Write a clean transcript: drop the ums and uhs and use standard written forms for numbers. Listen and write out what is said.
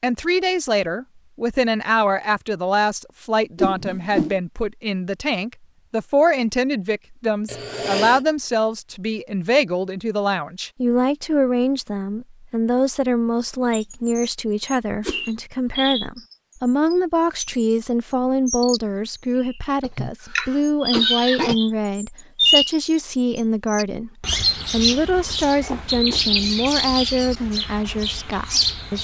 And 3 days later, within an hour after the last flight Dontum had been put in the tank, the 4 intended victims allowed themselves to be inveigled into the lounge. You like to arrange them, and those that are most nearest to each other, and to compare them. Among the box trees and fallen boulders grew hepaticas, blue and white and red, such as you see in the garden, and little stars of gentian more azure than the azure sky.